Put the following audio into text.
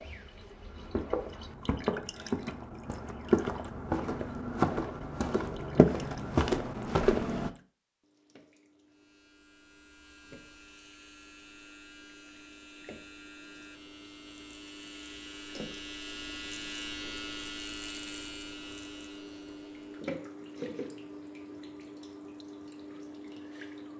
(no speech)